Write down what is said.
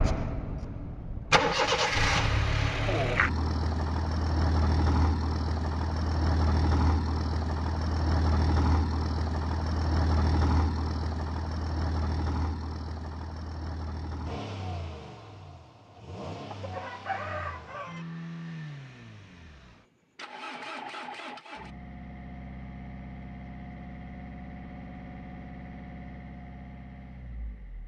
(no speech)